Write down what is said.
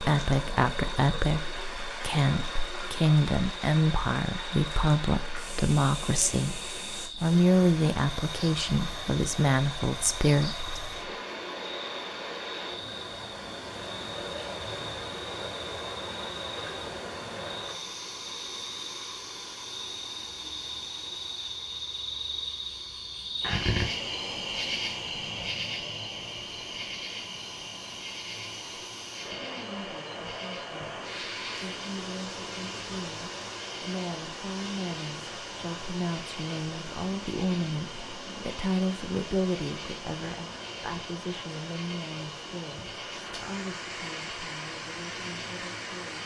epic after epic, camp, kingdom, empire, republic, democracy, are merely the application of his manifold spirit. Man upon man shall pronounce your name with all the ornament that titles of nobility could ever acquisition of many man's spirit. All this depends upon the